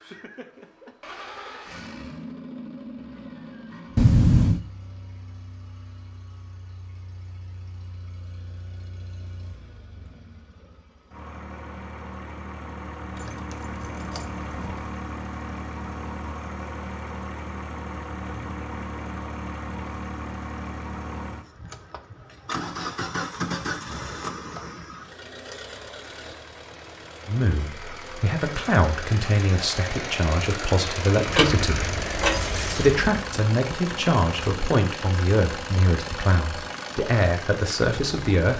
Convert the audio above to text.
Moon. We have a cloud containing a static charge of positive electricity. It attracts a negative charge to a point on the Earth nearer to the cloud. The air at the surface of the Earth